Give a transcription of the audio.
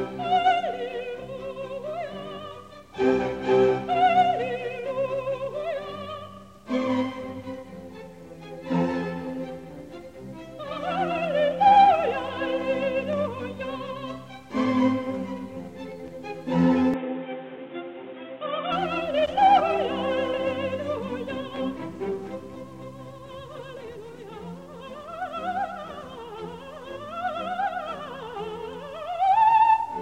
(no speech)